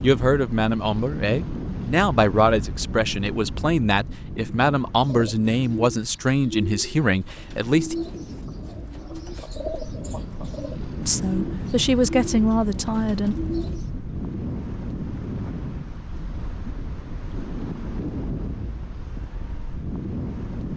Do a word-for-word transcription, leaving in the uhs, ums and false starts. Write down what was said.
You have heard of Madame Ombre, eh?" Now by Roddy's expression it was plain that, if Madame Ombre's name wasn't strange in his hearing, at least... So, for she was getting rather tired and...